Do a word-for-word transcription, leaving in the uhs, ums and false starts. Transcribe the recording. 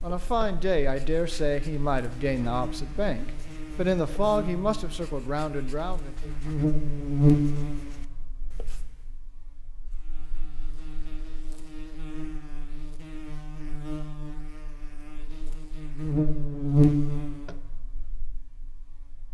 On a fine day, I dare say he might have gained the opposite bank, but in the fog he must have circled round and round.